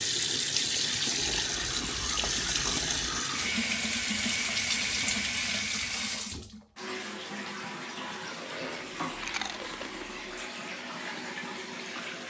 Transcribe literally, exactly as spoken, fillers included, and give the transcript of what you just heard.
(no speech)